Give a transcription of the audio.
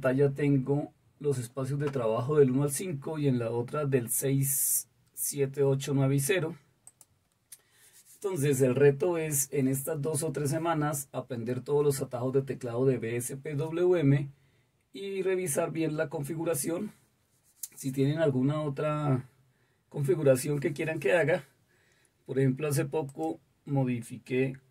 pantalla tengo los espacios de trabajo del 1 al 5 y en la otra del 6, 7, 8, 9 y 0. Entonces el reto es en estas 2 o 3 semanas aprender todos los atajos de teclado de BSPWM y revisar bien la configuración. Si tienen alguna otra configuración que quieran que haga, por ejemplo hace poco modifiqué